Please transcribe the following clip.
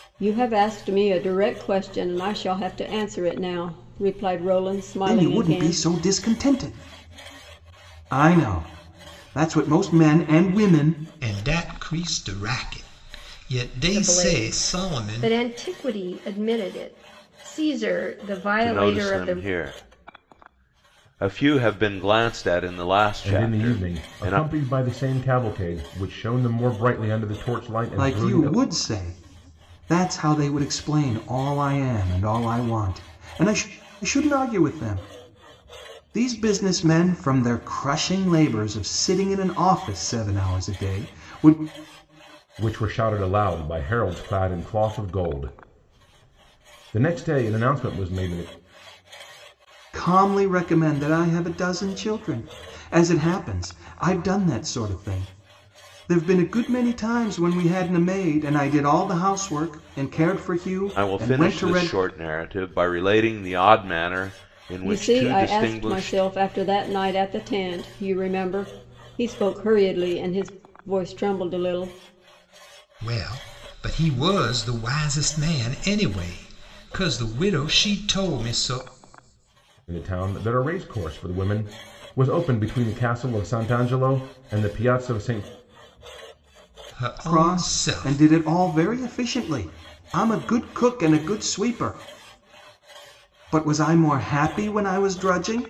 "You have asked me a direct question, and I shall have to answer it now," replied Roland, smiling again. "Then you wouldn't be so discontented." "I know. That's what most men and women..." And that creased the racket. Yet they say Solomon... But antiquity admitted it. Caesar, the violator of the... here. A few have been glanced at in the last chapter. And in the evening, accompanied by the same cavalcade, which shone them more brightly under the torchlight and like you would say. That's how they would explain all I am and all I want. And I shouldn't argue with them. These businessmen, from their crushing labors of sitting in an office 7 hours a day, which were shouted aloud by heralds clad in cloth of gold. The next day, an announcement was made that calmly recommend that I have a dozen children. As it happens, I've done that sort of thing. There have been a good many times when we hadn't a maid, and I did all the housework and cared for Hugh. I will finish this short narrative by relating the odd manner in which two distinguished... I asked myself after that night at the tent, you remember? He spoke hurriedly, and his voice trembled a little. "Well, but he was the wisest man anyway, 'cause the widow, she told me so." In the town that a race course for the women was opened between the castle of Sant'Angelo and the piazza of St. Cross, and did it all very efficiently. I'm a good cook and a good sweeper. But was I more happy when I was drudging?